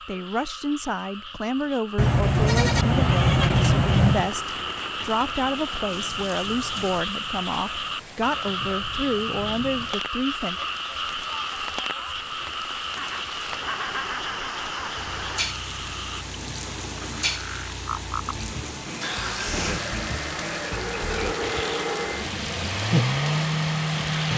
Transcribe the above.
They rushed inside, clambered over or burrowed through the hay like a civilian best, dropped out of a place where a loose board had come off, got over, through, or under the 3 fences.